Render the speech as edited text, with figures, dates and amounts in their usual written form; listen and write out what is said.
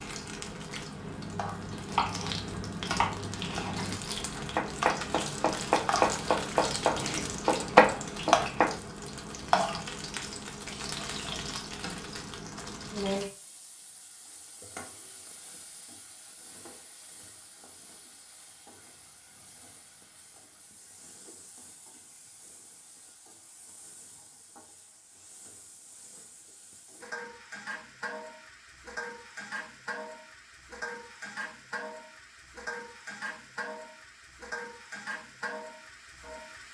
(no speech)